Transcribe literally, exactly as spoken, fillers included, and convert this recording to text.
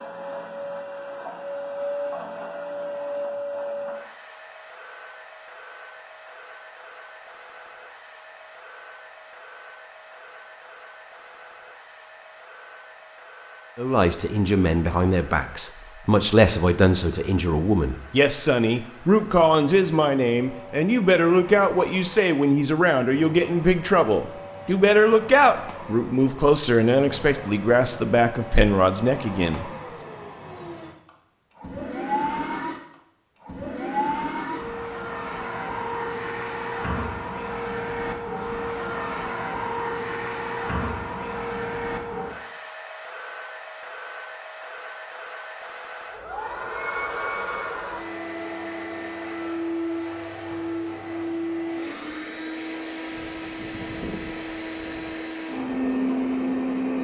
No lies to injure men behind their backs. Much less have I done so to injure a woman. Yes, Sonny, Root Collins is my name, and you better look out what you say when he's around or you'll get in big trouble. You better look out! Root moved closer and unexpectedly grasped the back of Penrod's neck again.